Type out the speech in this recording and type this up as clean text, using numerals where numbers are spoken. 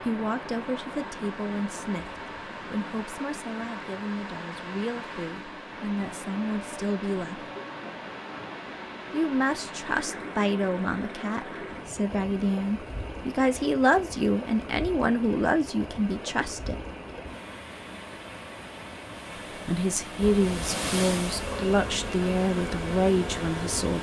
He walked over to the table and sniffed. When hopes Marcella had given the dolls real food, and that some would still be left. "You must trust Fido, Mama Cat," said Raggedy Ann, "because he loves you, and anyone who loves you can be trusted." And his hideous claws clutched the air with rage when he saw